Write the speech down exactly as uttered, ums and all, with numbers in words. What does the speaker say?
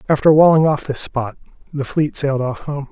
After walling off this spot, the fleet sailed off home.